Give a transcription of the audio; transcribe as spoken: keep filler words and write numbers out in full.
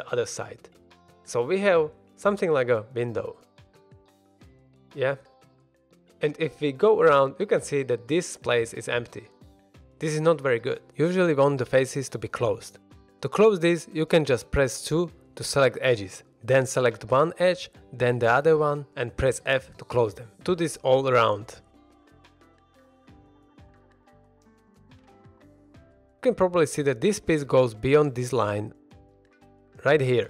other side. So we have something like a window. Yeah. And if we go around, you can see that this place is empty. This is not very good. Usually we want the faces to be closed. To close this, you can just press two to select edges. Then select one edge, then the other one, and press F to close them. Do this all around. You can probably see that this piece goes beyond this line, right here.